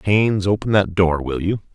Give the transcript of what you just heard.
Haynes, open that door, will you?